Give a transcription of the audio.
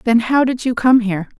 Then how did you come here?